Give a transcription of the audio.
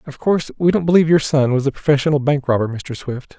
Of course, we don't believe your son was a professional bank robber, Mr. Swift.